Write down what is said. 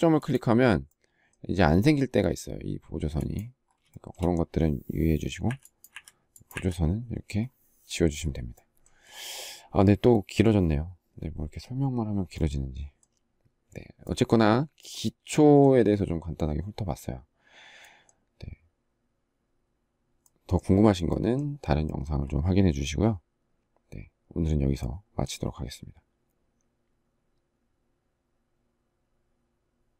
축점을 클릭하면 이제 안 생길 때가 있어요. 이 보조선이. 그러니까 그런 것들은 유의해 주시고 보조선은 이렇게 지워 주시면 됩니다. 네, 또 길어졌네요. 네, 뭐 이렇게 설명만 하면 길어지는지. 네, 어쨌거나 기초에 대해서 좀 간단하게 훑어봤어요. 네. 더 궁금하신 거는 다른 영상을 좀 확인해 주시고요. 네, 오늘은 여기서 마치도록 하겠습니다.